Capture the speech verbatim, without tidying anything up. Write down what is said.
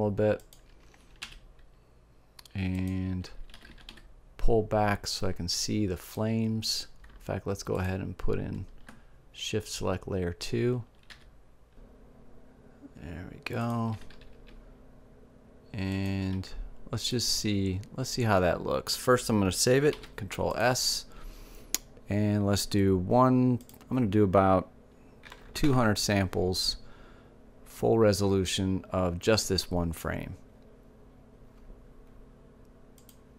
a little bit and pull back so I can see the flames. In fact, let's go ahead and put in shift select layer two. There we go. And let's just see, let's see how that looks. First I'm going to save it, control S, and let's do one, I'm going to do about two hundred samples, full resolution of just this one frame.